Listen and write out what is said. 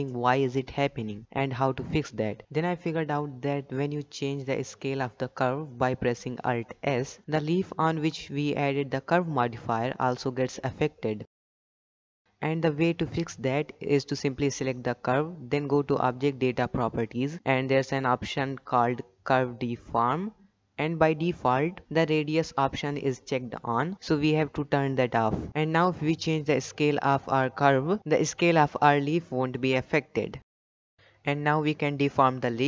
why is it happening and how to fix that. Then I figured out that when you change the scale of the curve by pressing Alt S, the leaf on which we added the curve modifier also gets affected. And the way to fix that is to simply select the curve, then go to Object Data Properties, and there's an option called Curve Deform. And by default the radius option is checked on, so we have to turn that off. And now if we change the scale of our curve, the scale of our leaf won't be affected. And now we can deform the leaf.